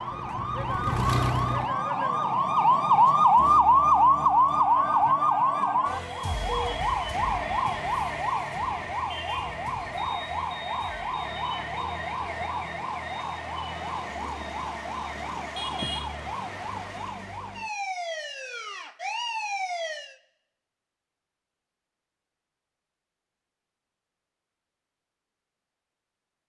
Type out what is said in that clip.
(no speech)